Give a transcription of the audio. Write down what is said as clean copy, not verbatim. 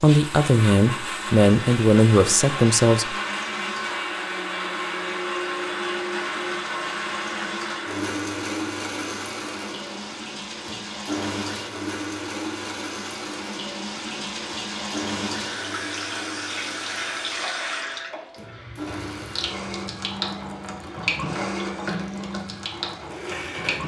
On the other hand, men and women who have set themselves